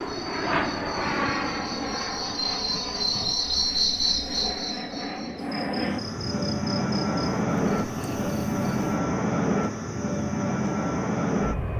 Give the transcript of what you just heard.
(no speech)